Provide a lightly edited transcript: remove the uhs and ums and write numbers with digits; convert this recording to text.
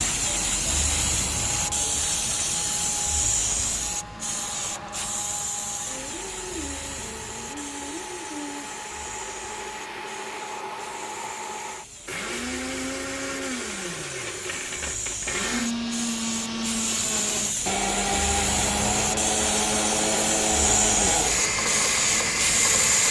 (no speech)